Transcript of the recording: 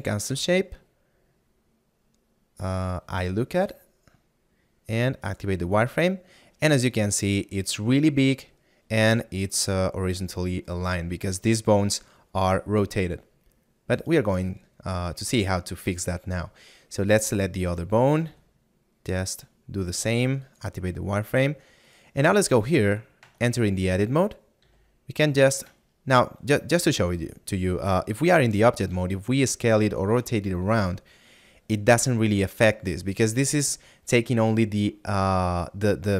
cancel shape. I look at and activate the wireframe, and as you can see, it's really big and it's horizontally aligned because these bones are rotated. But we are going to see how to fix that now. So let's select the other bone, test, do the same, activate the wireframe, and now let's go here, enter in the edit mode. We can just to show it to you, if we are in the object mode, if we scale it or rotate it around, it doesn't really affect this because this is taking only the